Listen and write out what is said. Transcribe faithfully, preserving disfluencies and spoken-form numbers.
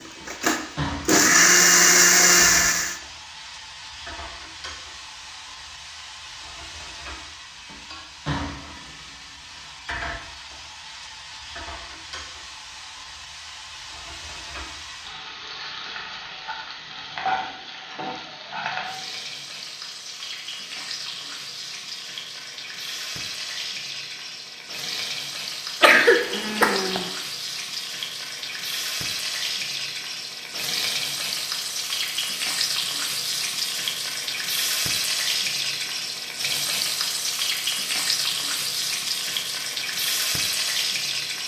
(no speech)